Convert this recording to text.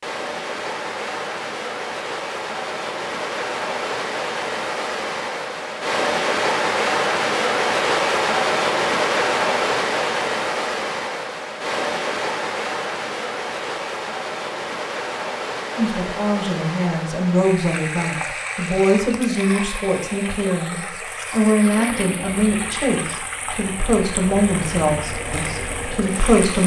With arms in their hands and robes on their back, the boys had resumed their sports in the clearing, and were enacting a mimic chase to the post among themselves.